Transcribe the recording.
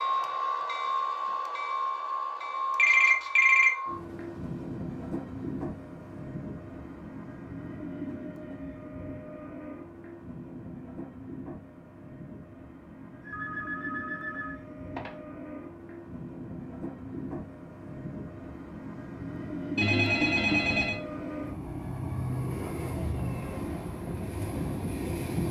(no speech)